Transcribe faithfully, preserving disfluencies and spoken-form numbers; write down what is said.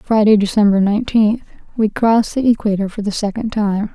Friday, December nineteenth, we crossed the equator for the second time.